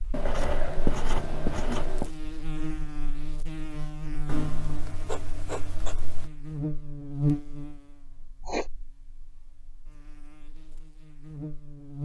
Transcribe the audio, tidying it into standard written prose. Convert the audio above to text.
(no speech)